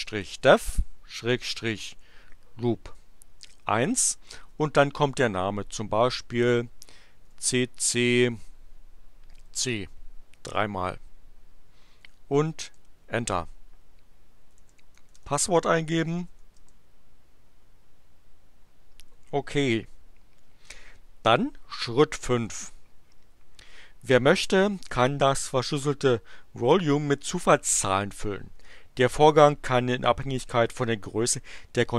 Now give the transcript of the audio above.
-dev/loop1 und dann kommt der Name, zum Beispiel ccc, dreimal und Enter. Passwort eingeben. Okay. Dann Schritt 5. Wer möchte, kann das verschlüsselte Volume mit Zufallszahlen füllen. Der Vorgang kann in Abhängigkeit von der Größe der